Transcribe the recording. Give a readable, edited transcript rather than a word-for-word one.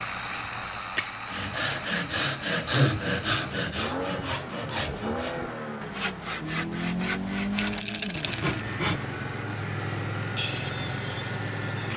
(no speech)